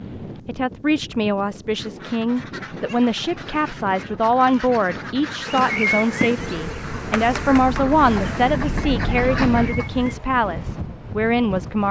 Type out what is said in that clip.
It hath reached me, O auspicious king, that when the ship capsized with all on board, each sought his own safety. And as for Marzawan, the set of the sea carried him under the king's palace, wherein was Kamar